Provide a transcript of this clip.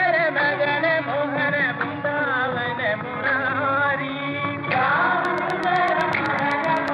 (no speech)